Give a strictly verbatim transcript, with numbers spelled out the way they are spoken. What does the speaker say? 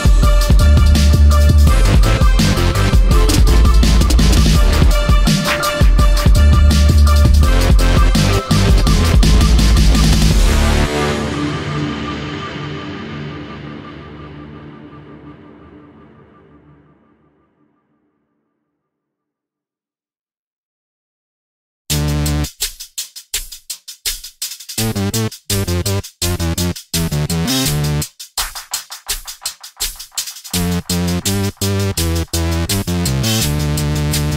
(no speech)